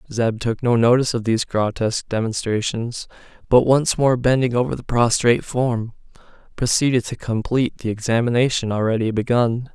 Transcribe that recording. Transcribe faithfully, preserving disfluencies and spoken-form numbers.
Zeb took no notice of these grotesque demonstrations, but once more bending over the prostrate form, proceeded to complete the examination already begun.